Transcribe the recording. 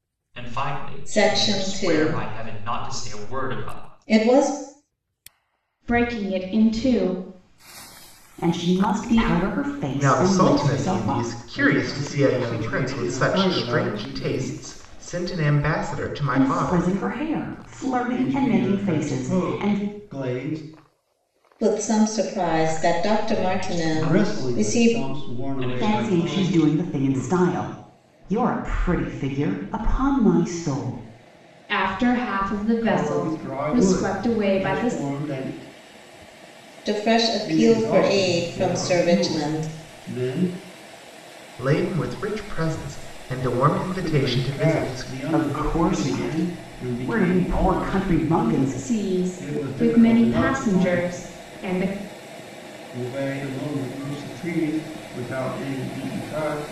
And finally, Section 2. Swear by heaven not to say a word about it. It was breaking it in two. And she must be out of her face. Now the Sultaness is curious to see a young prince with such strange tastes sent an ambassador to my father. Frizzing her hair, flirting and making faces, and glazed. With some surprise that Dr. Martineau received, fancying she's doing the thing in style. You're a pretty figure, upon my soul. After half of the vessel was swept away by the to fresh appeal for aid from Sir Richmond. Then, laden with rich presents and a warm invitation to visit. Of course, man. Where do we poor country bumpkins seas with many passengers and the away alone with the trees without any deep cut.